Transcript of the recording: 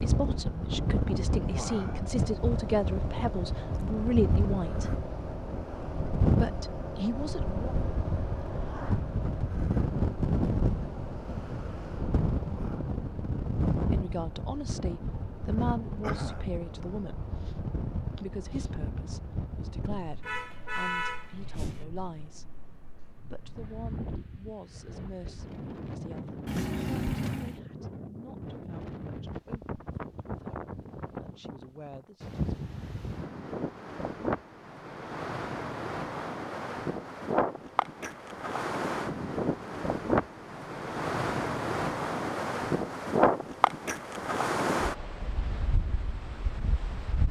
Its bottom, which could be distinctly seen, consisted altogether of pebbles brilliantly white. But he wasn't wrong. In regard to honesty, the man was superior to the woman, because his purpose was declared, and he told no lies. But the one was as merciful as the other. They had not found much open fault with her, and she was aware that it was